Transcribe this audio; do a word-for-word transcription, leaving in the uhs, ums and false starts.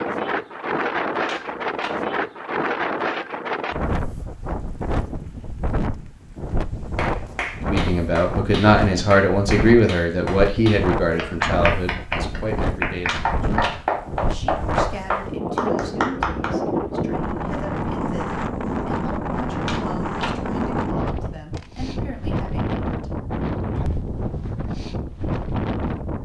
Weeping about, who could not in his heart at once agree with her that what he had regarded from childhood was quite an everyday joy. Sheep were scattered in twos and threes, straying hither and thither, and Old Roger alone was trying to call up to them, and apparently having